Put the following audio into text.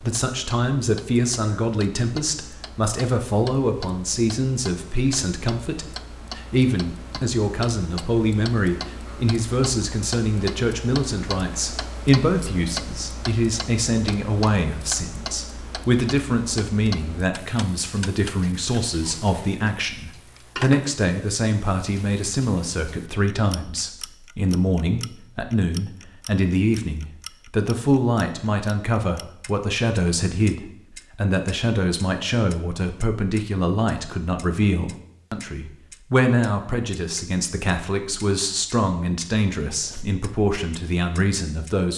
At such times a fierce ungodly tempest must ever follow upon seasons of peace and comfort, even as your cousin of holy memory in his verses concerning the church militant writes, in both uses it is a sending away of sins, with the difference of meaning that comes from the differing sources of the action. The next day the same party made a similar circuit 3 times, in the morning, at noon, and in the evening, that the full light might uncover what the shadows had hid, and that the shadows might show what a perpendicular light could not reveal. Where now prejudice against the Catholics was strong and dangerous in proportion to the unreason of those